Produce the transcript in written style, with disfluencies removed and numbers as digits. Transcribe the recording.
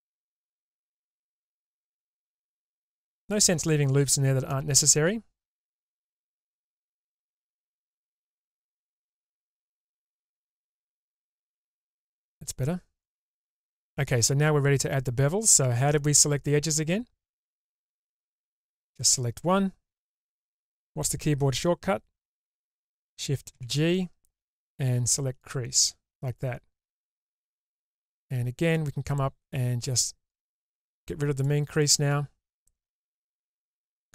No sense leaving loops in there that aren't necessary. That's better. Okay, so now we're ready to add the bevels. So how did we select the edges again? Just select one. What's the keyboard shortcut? Shift G and select crease like that. And again, we can come up and just get rid of the mean crease now.